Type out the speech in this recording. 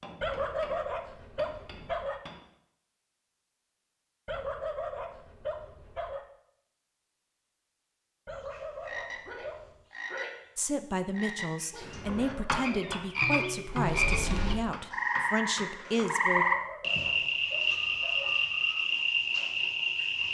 Sit by the Mitchells, and they pretended to be quite surprised to see me out. Friendship is very